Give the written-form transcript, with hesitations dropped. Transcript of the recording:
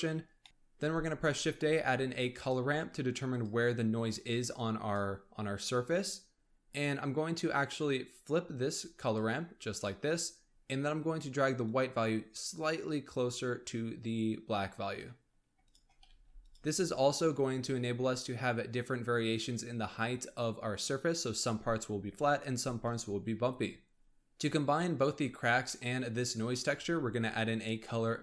Then we're going to press Shift A, add in a color ramp to determine where the noise is on our surface. And I'm going to actually flip this color ramp just like this. And then I'm going to drag the white value slightly closer to the black value. This is also going to enable us to have different variations in the height of our surface. So some parts will be flat and some parts will be bumpy. To combine both the cracks and this noise texture, we're going to add in a color